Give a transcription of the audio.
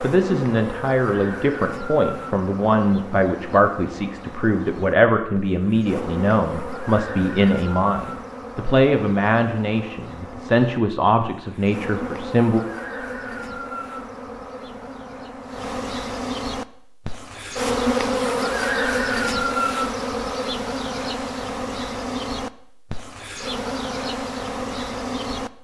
But this is an entirely different point from the one by which Berkeley seeks to prove that whatever can be immediately known must be in a mind. The play of imagination with the sensuous objects of nature for symbols.